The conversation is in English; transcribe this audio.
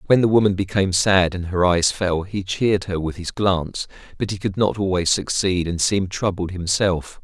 When the woman became sad and her eyes fell, he cheered her with his glance, but he could not always succeed and seemed troubled himself.